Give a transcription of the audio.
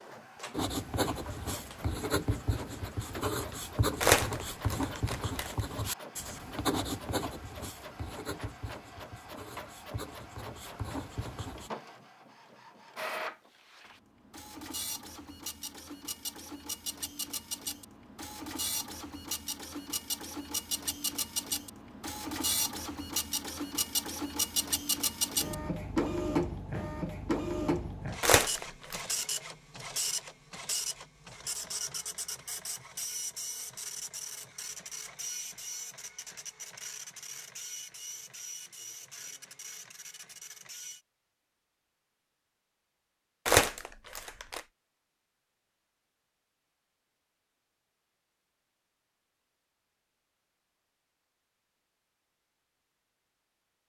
(no speech)